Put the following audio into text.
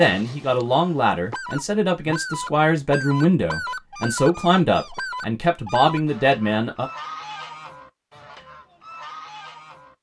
Then he got a long ladder and set it up against the squire's bedroom window, and so climbed up and kept bobbing the dead man up.